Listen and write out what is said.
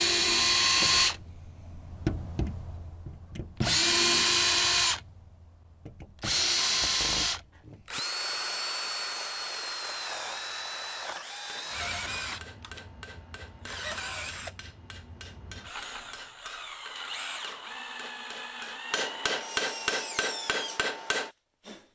(no speech)